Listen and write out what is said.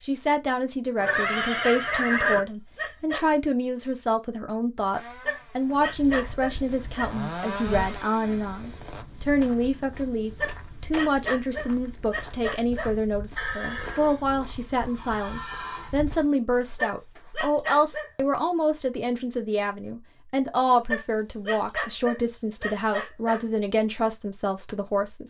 She sat down as he directed, with her face turned toward him, and tried to amuse herself with her own thoughts, and watching the expression of his countenance as he read on and on, turning leaf after leaf, too much interested in his book to take any further notice of her. For a while she sat in silence, then suddenly burst out, "Oh, Elsie!" They were almost at the entrance of the avenue, and all preferred to walk the short distance to the house rather than again trust themselves to the horses.